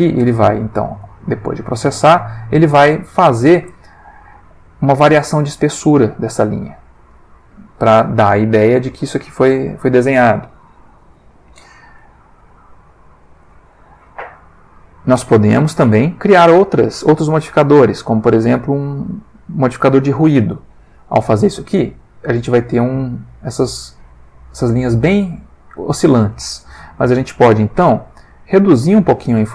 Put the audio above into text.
ele vai, então, depois de processar, ele vai fazer uma variação de espessura dessa linha, para dar a ideia de que isso aqui foi desenhado. Nós podemos também criar outros modificadores, como por exemplo um modificador de ruído. Ao fazer isso aqui, a gente vai ter essas linhas bem oscilantes. Mas a gente pode então reduzir um pouquinho a